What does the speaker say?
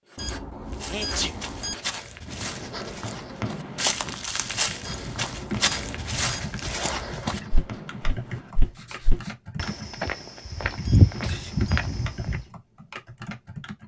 (no speech)